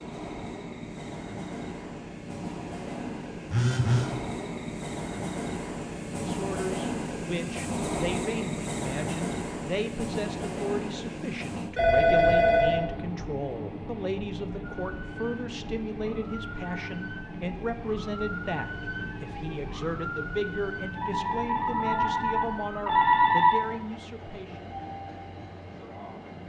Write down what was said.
Which they vainly imagined they possessed authority sufficient to regulate and control. The ladies of the court further stimulated his passion and represented that, if he exerted the vigor and displayed the majesty of a monarch, the daring usurpation